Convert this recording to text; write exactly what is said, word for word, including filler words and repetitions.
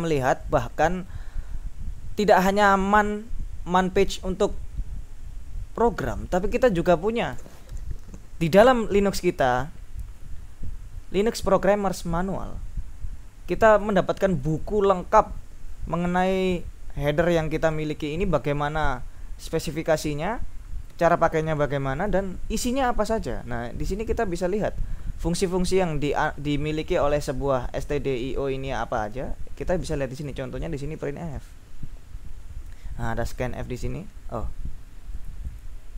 melihat bahkan tidak hanya man man page untuk program, tapi kita juga punya di dalam Linux kita Linux Programmers Manual. Kita mendapatkan buku lengkap mengenai header yang kita miliki ini, bagaimana spesifikasinya, cara pakainya bagaimana, dan isinya apa saja. Nah, di sini kita bisa lihat fungsi-fungsi yang di, dimiliki oleh sebuah stdio ini apa aja. Kita bisa lihat di sini. Contohnya di sini printf. Nah, ada scanf di sini. Oh.